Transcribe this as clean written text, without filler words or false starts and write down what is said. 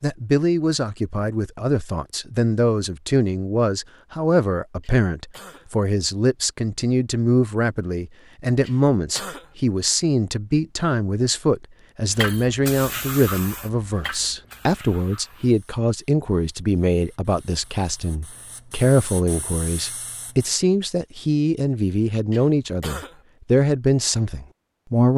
That Billy was occupied with other thoughts than those of tuning was, however, apparent, for his lips continued to move rapidly, and at moments he was seen to beat time with his foot, as though measuring out the rhythm of a verse. Afterwards, he had caused inquiries to be made about this Caston, careful inquiries. It seems that he and Vivi had known each other. There had been something. More